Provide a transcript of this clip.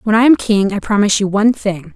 When I am king, I promise you one thing.